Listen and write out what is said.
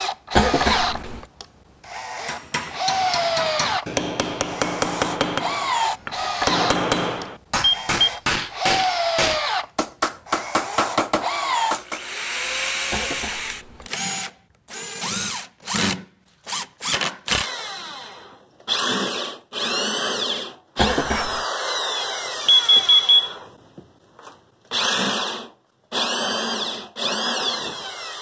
(no speech)